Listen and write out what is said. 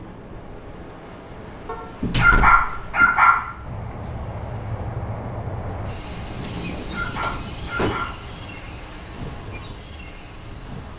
(no speech)